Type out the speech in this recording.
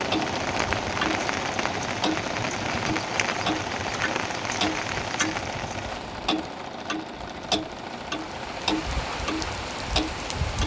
(no speech)